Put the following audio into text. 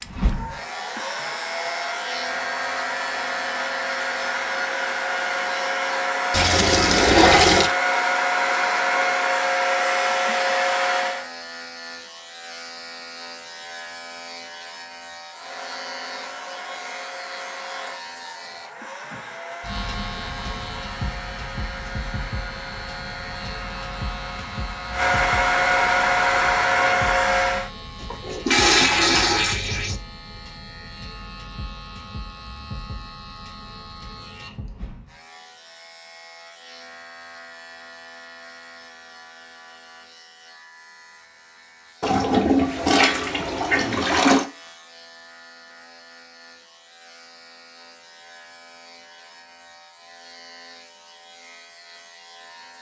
(no speech)